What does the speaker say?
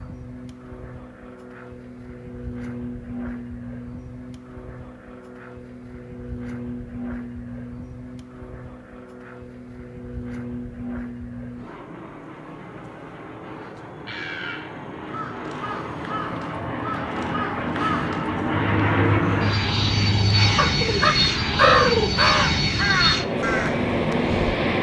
(no speech)